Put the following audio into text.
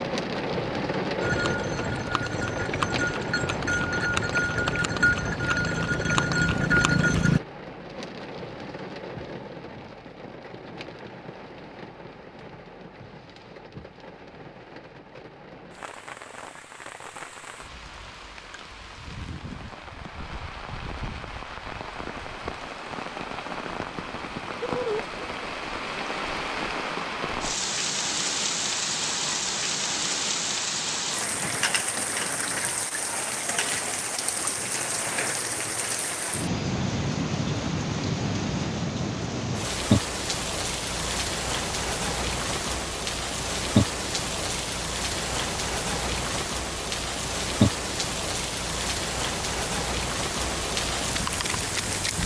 (no speech)